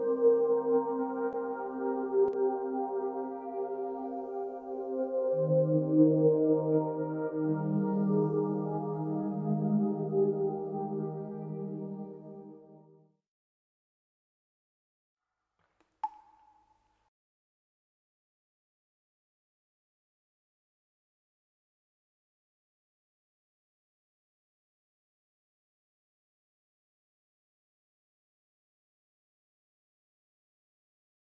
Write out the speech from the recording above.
(no speech)